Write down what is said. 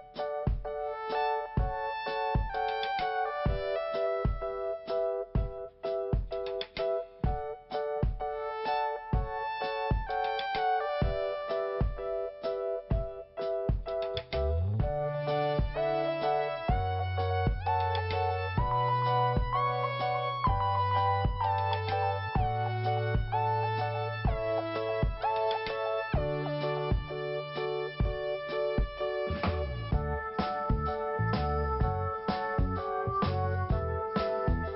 (no speech)